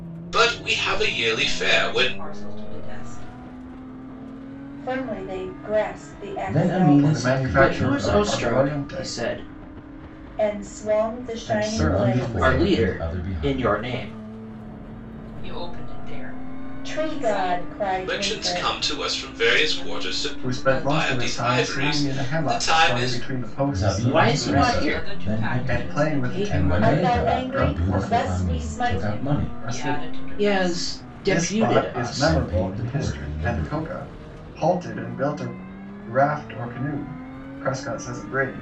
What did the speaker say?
But we have a yearly fair when... Finally, they grasped the axe. But who is Ostrog? He said. And swung the shining blade. Our leader, in your name. You opened it there. Tree God, cried Merchants come to us from various quarters to buy up these ivories. The time is... Why is he not here? I felt angry, lest we smite money. He has deputed us. This spot is memorable in history, and Toka halted and built a raft or canoe. Prescott says a bridge.